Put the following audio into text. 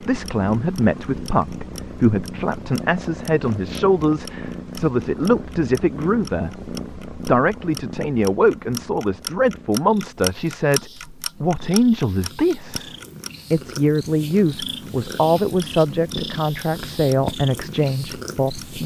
This clown had met with Puck, who had clapped an ass's head on his shoulders so that it looked as if it grew there. Directly Titania awoke and saw this dreadful monster, she said, "What angel is this?" Its yearly use was all that was subject to contract sale and exchange.